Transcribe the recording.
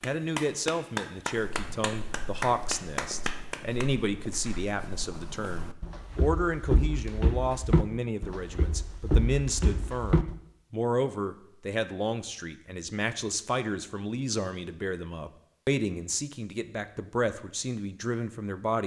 Chattanooga itself meant in the Cherokee tongue the hawk's nest, and anybody could see the aptness of the term. Order and cohesion were lost among many of the regiments, but the men stood firm. Moreover, they had Longstreet and his matchless fighters from Lee's army to bear them up, waiting and seeking to get back the breath which seemed to be driven from their bodies.